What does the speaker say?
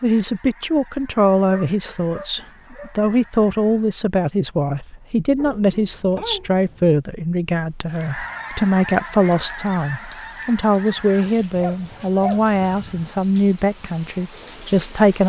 With his habitual control over his thoughts, though he thought all this about his wife, he did not let his thoughts stray further in regard to her. To make up for lost time, and told us where he had been, a long way out in some new back country, just taken